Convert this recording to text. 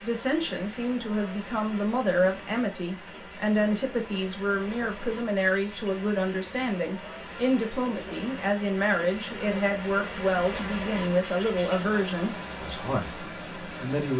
Dissension seemed to have become the mother of amity, and antipathies were mere preliminaries to a good understanding. In diplomacy, as in marriage, it had worked well to begin with a little aversion. It's hard. In many